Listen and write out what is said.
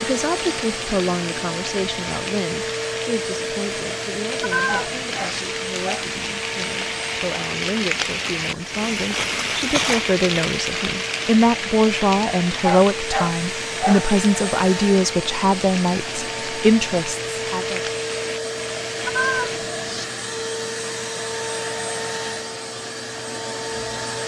His object was to prolong the conversation about Lynn. He was disappointed, but the old woman had turned the passage to her recognition, though Ellen lingered for a few moments longer. She took no further notice of him. In that bourgeois and heroic time, in the presence of ideas which had their knights, interests had their...